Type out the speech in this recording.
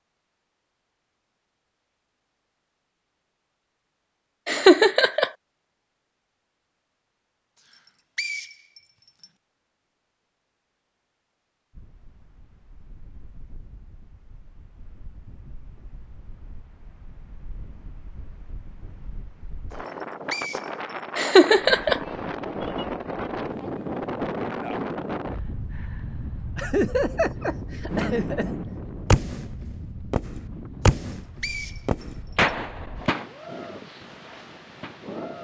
(no speech)